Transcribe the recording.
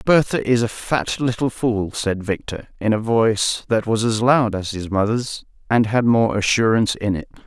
"Bertha is a fat little fool," said Victor, in a voice that was as loud as his mother's, and had more assurance in it.